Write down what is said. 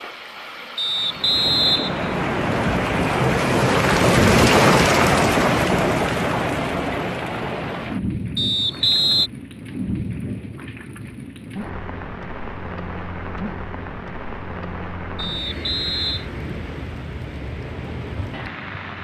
(no speech)